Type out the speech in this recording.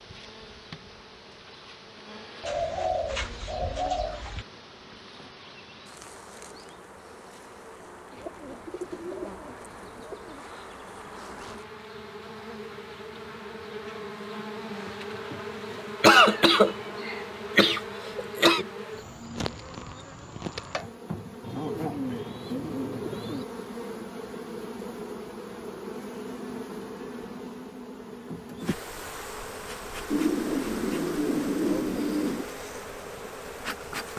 (no speech)